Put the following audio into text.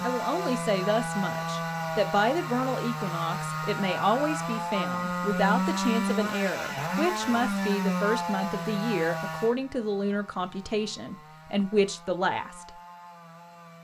I will only say thus much, that by the vernal equinox it may always be found, without the chance of an error, which must be the first month of the year according to the lunar computation, and which the last.